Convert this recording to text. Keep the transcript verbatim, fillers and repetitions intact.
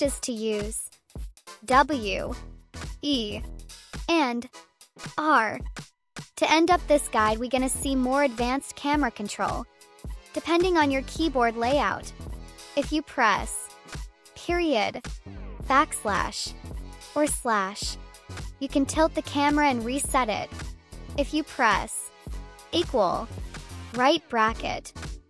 practice to use W, E, and R. To end up this guide, we're gonna see more advanced camera control, depending on your keyboard layout. If you press period, backslash, or slash, you can tilt the camera and reset it. If you press equal, right bracket,